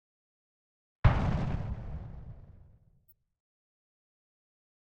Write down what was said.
(no speech)